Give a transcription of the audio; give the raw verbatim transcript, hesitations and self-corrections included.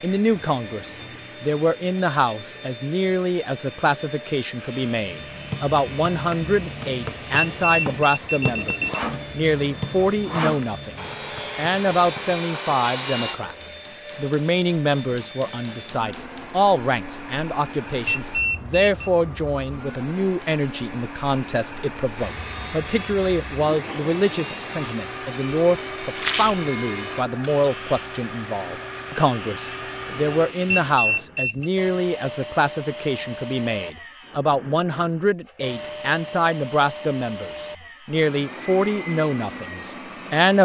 In the new Congress, there were in the House, as nearly as the classification could be made, about one hundred eight anti-Nebraska members, nearly forty know-nothings, and about seventy-five Democrats. The remaining members were undecided. All ranks and occupations therefore joined with a new energy in the contest it provoked. Particularly was the religious sentiment of the North profoundly moved by the moral question involved. Congress. There were in the House, as nearly as the classification could be made, about one hundred eight anti-Nebraska members, nearly forty know-nothings, and